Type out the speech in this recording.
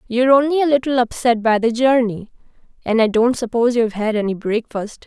You're only a little upset by the journey, and I don't suppose you've had any breakfast.